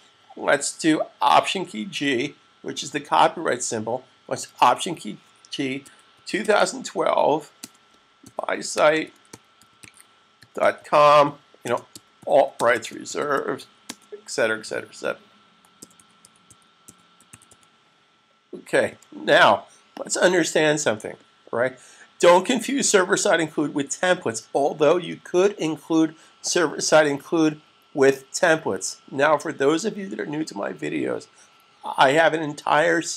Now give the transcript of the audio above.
Let's do Option key G, which is the copyright symbol. Let's Option key G, 2012, bysite.com, alt rights reserved, etc., etc., etc. Okay, now let's understand something, right? Don't confuse server-side include with templates, although you could include server-side include with templates. Now, for those of you that are new to my videos, I have an entire